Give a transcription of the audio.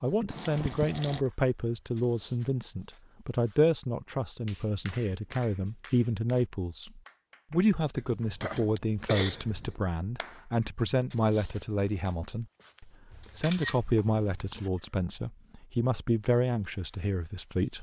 I want to send a great number of papers to Lord St. Vincent, but I durst not trust any person here to carry them, even to Naples. Will you have the goodness to forward the enclosed to Mr. Brand, and to present my letter to Lady Hamilton? Send a copy of my letter to Lord Spencer. He must be very anxious to hear of this fleet.